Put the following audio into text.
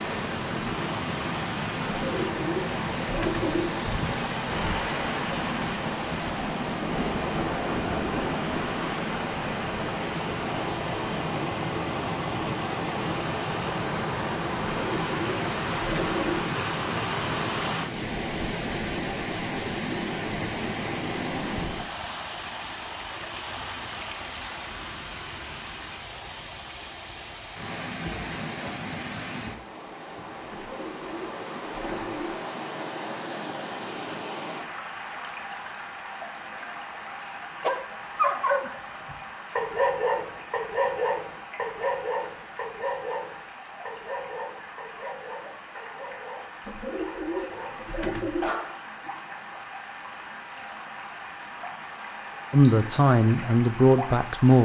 From the time and brought back more.